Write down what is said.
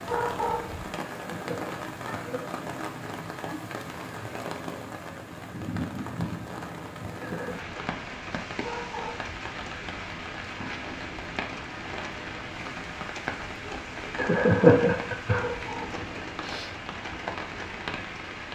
(no speech)